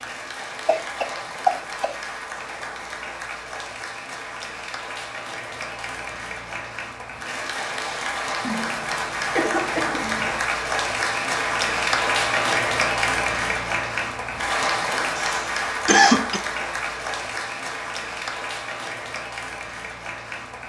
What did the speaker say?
(no speech)